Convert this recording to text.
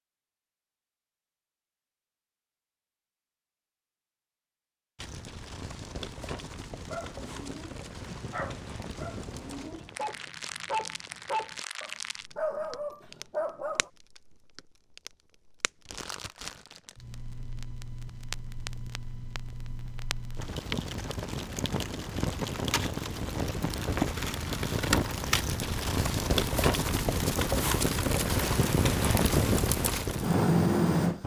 (no speech)